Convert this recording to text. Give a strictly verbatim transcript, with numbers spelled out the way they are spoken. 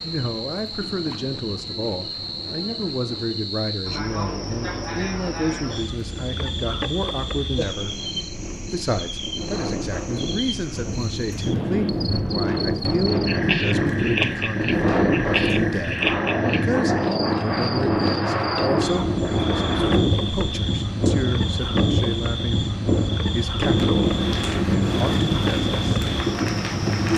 No, I prefer the gentlest of all. I never was a very good rider, as you know, and in my grocery business I have got more awkward than ever. Besides, that is exactly the reason, said Planchet timidly, why I feel it does me good to conquer a few dead. Because I don't know where it is. Also, because it's full of poachers. Monsieur, said Planchet, laughing, is capital. Often